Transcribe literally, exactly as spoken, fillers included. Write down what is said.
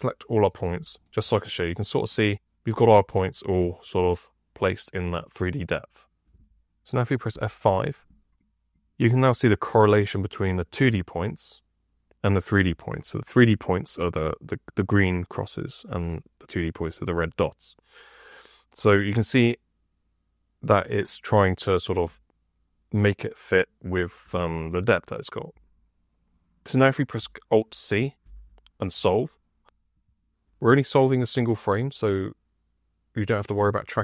collect all our points, just so I can show you. You can sort of see we've got our points all sort of placed in that three D depth. So now if you press F five, you can now see the correlation between the two D points and the three D points. So the three D points are the, the, the green crosses and the two D points are the red dots. So you can see that it's trying to sort of make it fit with um, the depth that it's got. So now if we press Alt C and solve, we're only solving a single frame, so you don't have to worry about tracking